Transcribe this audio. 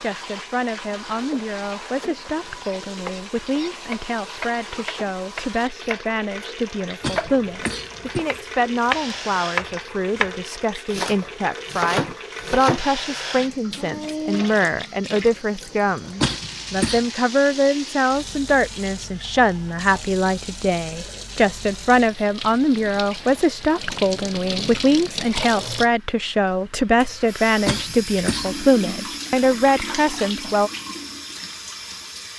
Just in front of him on the bureau was a stuffed golden wing, with wings and tail spread to show to best advantage the beautiful plumage. The phoenix fed not on flowers or fruit or disgusting insect fry, but on precious frankincense and myrrh and odoriferous gums. Let them cover themselves in darkness and shun the happy light of day. Just in front of him on the bureau was a stuffed golden wing, with wings and tail spread to show to best advantage the beautiful plumage. And a red crescent well